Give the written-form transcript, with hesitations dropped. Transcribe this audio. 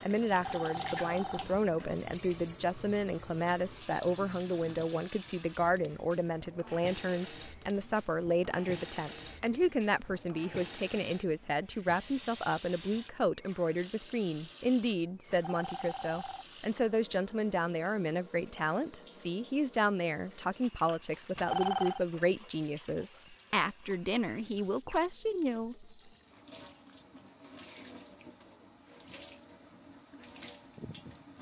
A minute afterwards, the blinds were thrown open, and through the jessamine and clematis that overhung the window one could see the garden ornamented with lanterns, and the supper laid under the tent. And who can that person be who has taken it into his head to wrap himself up in a blue coat embroidered with green? Indeed, said Monte Cristo. And so those gentlemen down there are men of great talent? See, he is down there, talking politics with that little group of great geniuses. After dinner he will question you.